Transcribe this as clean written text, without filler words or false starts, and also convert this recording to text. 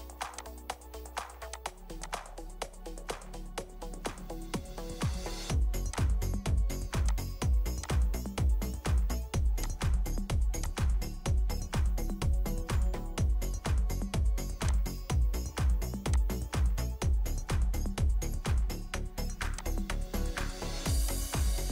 (no speech)